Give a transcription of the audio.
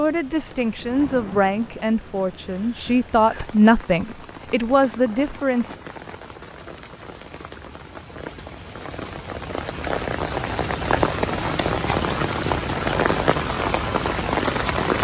Sordid distinctions of rank and fortune she thought nothing. It was the difference